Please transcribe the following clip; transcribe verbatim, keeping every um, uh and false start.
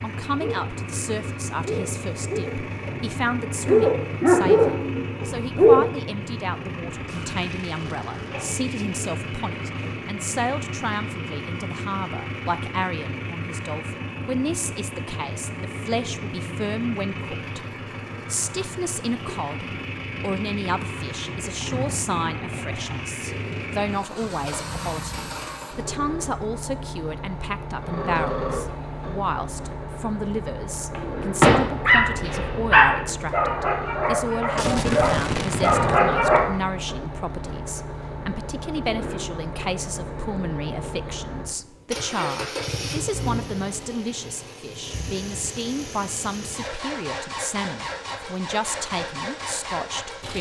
On coming up to the surface after his first dip, he found that swimming would save him, so he quietly emptied out the water contained in the umbrella, seated himself upon it, and sailed triumphantly into the harbour like Arion on his dolphin. When this is the case, the flesh will be firm when cooked. Stiffness in a cod, or in any other fish, is a sure sign of freshness, though not always of quality. The tongues are also cured and packed up in barrels, whilst, from the livers, considerable quantities of oil are extracted, this oil having been found possessed of the most nourishing properties, and particularly beneficial in cases of pulmonary affections. The char. This is one of the most delicious of fish, being esteemed by some superior to the salmon, when just taken, scotched,